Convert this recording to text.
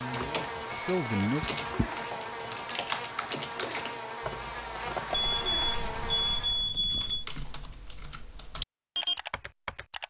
Still genug.